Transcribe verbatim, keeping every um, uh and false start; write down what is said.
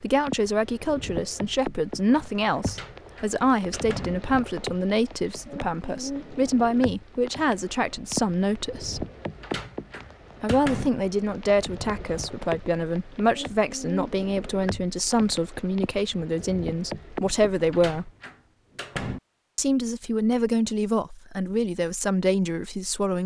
The Gauchos are agriculturalists and shepherds and nothing else, as I have stated in a pamphlet on the natives of the Pampas, written by me, which has attracted some notice. I rather think they did not dare to attack us, replied Glenarvan, much vexed at not being able to enter into some sort of communication with those Indians, whatever they were. It seemed as if he were never going to leave off, and really there was some danger of his swallowing